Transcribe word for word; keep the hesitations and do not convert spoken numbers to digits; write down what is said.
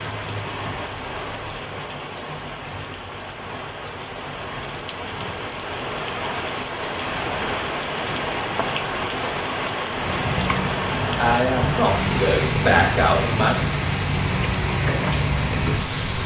I am not going back out, man.